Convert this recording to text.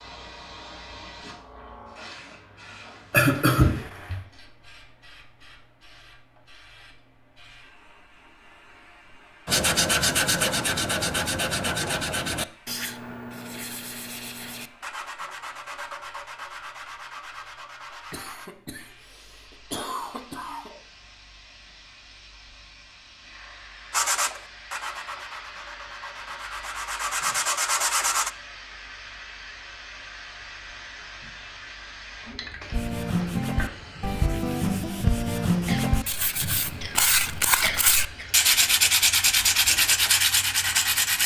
(no speech)